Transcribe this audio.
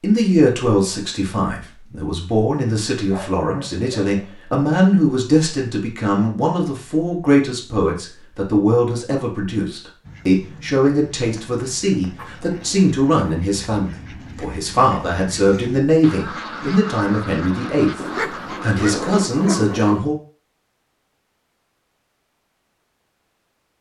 In the year 1265, there was born in the city of Florence, in Italy, a man who was destined to become one of the 4 greatest poets that the world has ever produced, showing a taste for the sea that seemed to run in his family. For his father had served in the navy in the time of Henry VIII, and his cousin, Sir John Hawkins,